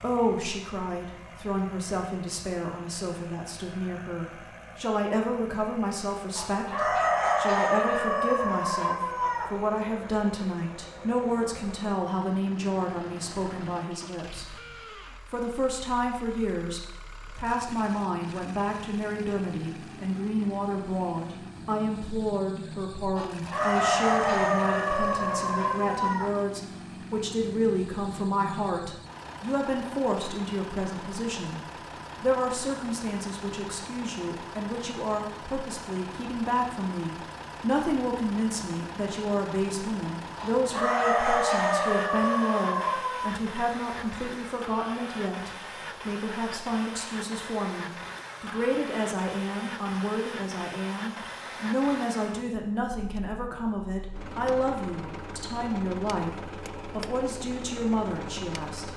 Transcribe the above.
"Oh," she cried, throwing herself in despair on a sofa that stood near her. "Shall I ever recover my self-respect? Shall I ever forgive myself for what I have done tonight?" No words can tell how the name jarred on me spoken by his lips. For the first time for years, past my mind went back to Mary Dermody and Greenwater Broad. I implored her pardon. I assured her of my repentance and regret in words which did really come from my heart. "You have been forced into your present position. There are circumstances which excuse you and which you are purposefully keeping back from me. Nothing will convince me that you are a base woman. Those rare persons who have been in love and who have not completely forgotten it yet may perhaps find excuses for me. Degraded as I am, unworthy as I am, knowing as I do that nothing can ever come of it, I love you. It's time in your life. Of what is due to your mother?" she asked.